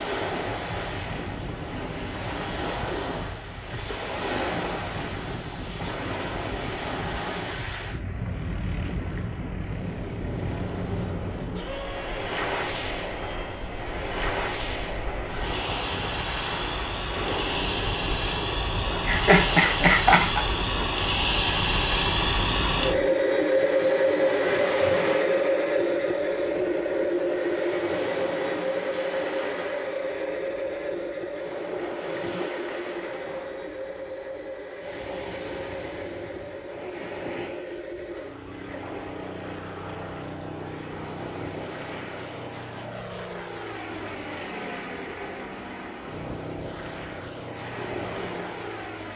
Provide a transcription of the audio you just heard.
(no speech)